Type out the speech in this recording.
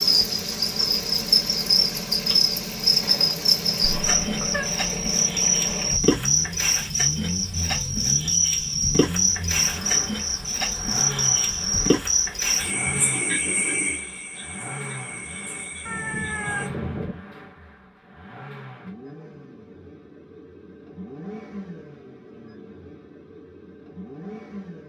(no speech)